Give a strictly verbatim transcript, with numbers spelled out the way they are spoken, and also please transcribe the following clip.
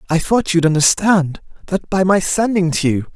I thought you'd understand that by my sending to you,